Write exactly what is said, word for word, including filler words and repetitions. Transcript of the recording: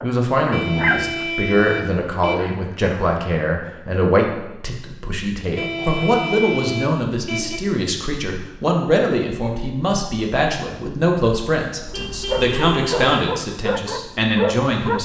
He was a fine-looking beast, bigger than a collie, with jet black hair and a white-tipped bushy tail. From what little was known of this mysterious creature, one readily informed he must be a bachelor with no close friends. The Count expounded, sententious, and enjoying himself